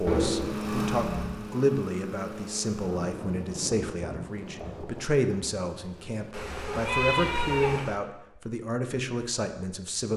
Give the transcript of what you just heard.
who talk glibly about the simple life when it is safely out of reach, betray themselves in camp by forever peering about for the artificial excitements of civilization.